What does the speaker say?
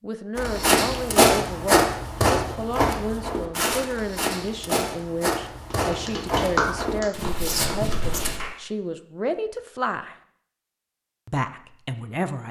With nerves already overworked, his prolonged windstorm put her in a condition in which, as she declared hysterically to her husband, she was ready to fly back, and whenever